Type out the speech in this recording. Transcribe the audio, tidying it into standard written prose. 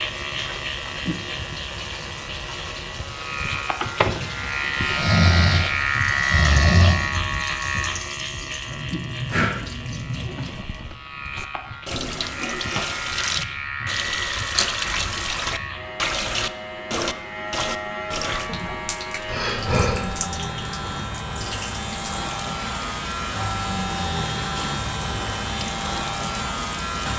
(no speech)